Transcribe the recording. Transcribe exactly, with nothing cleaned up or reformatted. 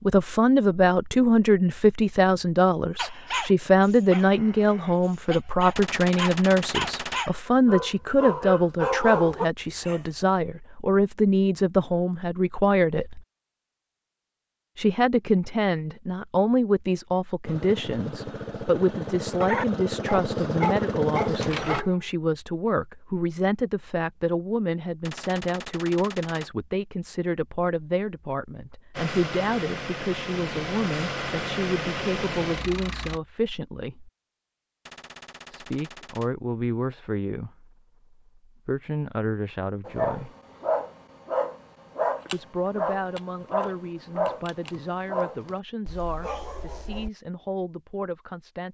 With a fund of about two hundred fifty thousand dollars, she founded the Nightingale Home for the Proper Training of Nurses, a fund that she could have doubled or trebled had she so desired, or if the needs of the home had required it. She had to contend not only with these awful conditions, but with the dislike and distrust of the medical officers with whom she was to work, who resented the fact that a woman had been sent out to reorganize what they considered a part of their department, and who doubted, because she was a woman, that she would be capable of doing so efficiently. "Speak, or it will be worse for you." Bertrand uttered a shout of joy. It was brought about, among other reasons, by the desire of the Russian Tsar to seize and hold the port of Constantinople.